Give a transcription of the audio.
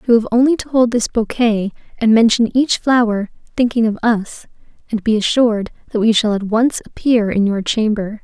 who have only to hold this bouquet and mention each flower, thinking of us, and be assured that we shall at once appear in your chamber.